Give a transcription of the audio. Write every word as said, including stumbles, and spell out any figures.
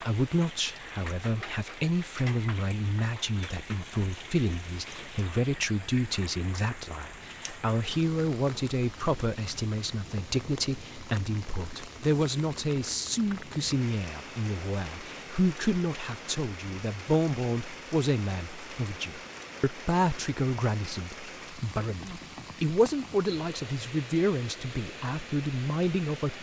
I would not, however, have any friend of mine imagine that in fulfilling his hereditary duties in that line, our hero wanted a proper estimation of their dignity and import. There was not a sous-cuisinière in the Royale who could not have told you that Bonbon was a man of Dieu. Patrick Grandison, Baron. It wasn't for the likes of his reverence to be after the minding of a